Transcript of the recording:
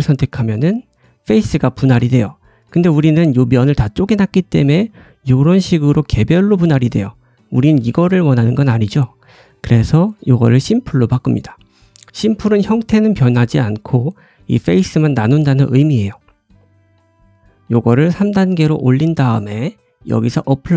선택하면은 페이스가 분할이 돼요. 근데 우리는 이 면을 다 쪼개놨기 때문에 이런 식으로 개별로 분할이 돼요. 우린 이거를 원하는 건 아니죠. 그래서 이거를 심플로 바꿉니다. 심플은 형태는 변하지 않고 이 페이스만 나눈다는 의미예요. 요거를 3단계로 올린 다음에 여기서 어플라이